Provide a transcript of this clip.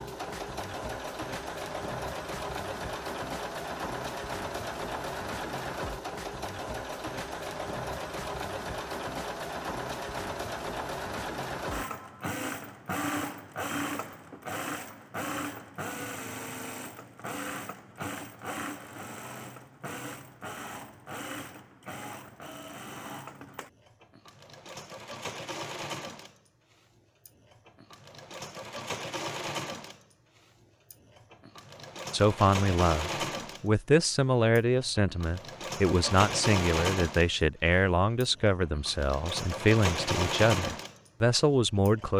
So fondly loved. With this similarity of sentiment, it was not singular that they should ere long discover themselves and feelings to each other. The vessel was moored close